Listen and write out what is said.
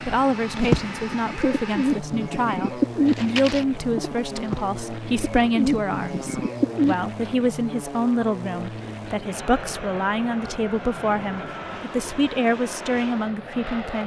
But Oliver's patience was not proof against this new trial, and yielding to his first impulse, he sprang into her arms. Well, that he was in his own little room, that his books were lying on the table before him, that the sweet air was stirring among the creeping plants